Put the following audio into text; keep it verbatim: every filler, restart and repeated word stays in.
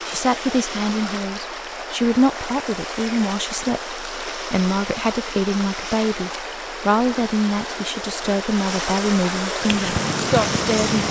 sat with his hand in hers. She would not part with it even while she slept, and Margaret had to feed him like a baby, rather than that he should disturb her mother by removing a finger. Dot stared in